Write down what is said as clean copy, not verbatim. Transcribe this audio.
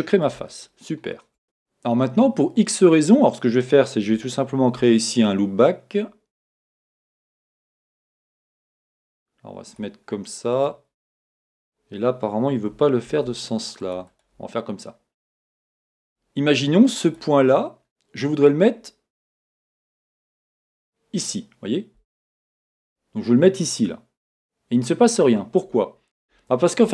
Je crée ma face. Super. Alors maintenant, pour X raisons, alors ce que je vais faire, c'est que je vais tout simplement créer ici un loopback. Alors on va se mettre comme ça. Et là, apparemment, il ne veut pas le faire de ce sens-là. On va faire comme ça. Imaginons ce point-là, je voudrais le mettre ici, vous voyez? Donc je vais le mettre ici, là. Et il ne se passe rien. Pourquoi? Parce qu'en fait,